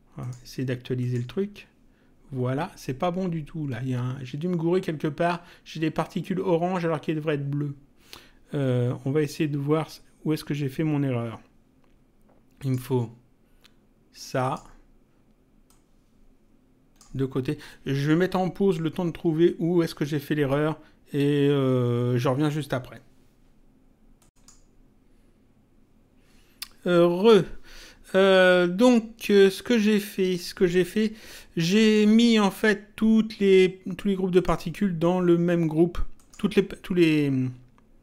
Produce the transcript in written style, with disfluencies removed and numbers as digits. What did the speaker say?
On va essayer d'actualiser le truc. Voilà, c'est pas bon du tout, là. J'ai dû me gourer quelque part. J'ai des particules orange alors qu'il devrait être bleu. On va essayer de voir où est-ce que j'ai fait mon erreur. Il me faut ça. De côté. Je vais mettre en pause le temps de trouver où est-ce que j'ai fait l'erreur. Et je reviens juste après. Donc, ce que j'ai fait, j'ai mis en fait tous les groupes de particules dans le même groupe. Tous les